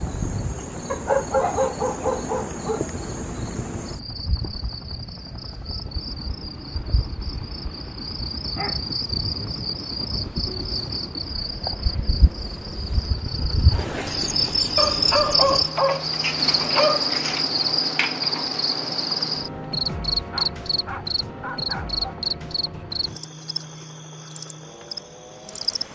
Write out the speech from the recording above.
(no speech)